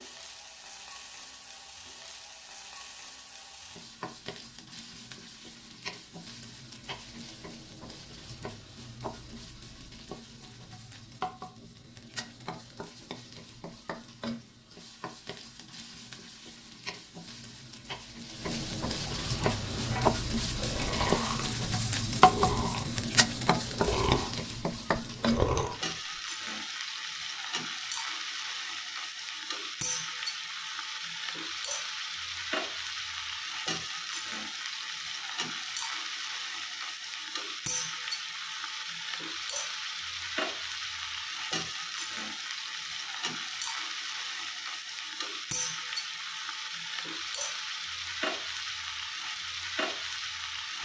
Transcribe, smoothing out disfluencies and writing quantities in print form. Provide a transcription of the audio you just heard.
(no speech)